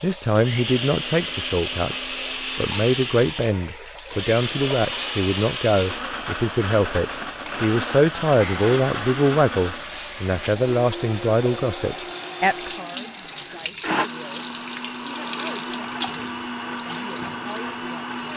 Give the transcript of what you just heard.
This time he did not take the short cut, but made a great bend, for down to the rats he would not go if he could help it. He was so tired of all that wiggle-waggle and that everlasting bridal gossip. At cards, dice, or whist, he was always so happy, and he had always wanted to